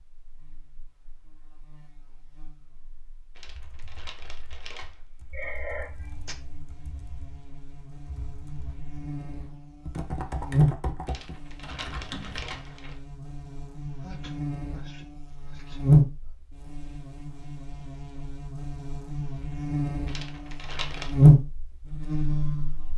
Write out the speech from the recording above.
(no speech)